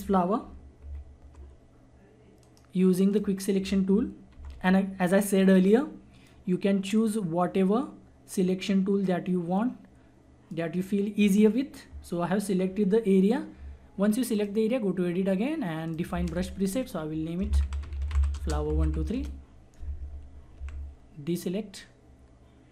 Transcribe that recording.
flower using the quick selection tool. And as I said earlier, you can choose whatever selection tool that you want, that you feel easier with. So I have selected the area. Once you select the area, go to edit again and define brush preset. So I will name it flower 123. Deselect,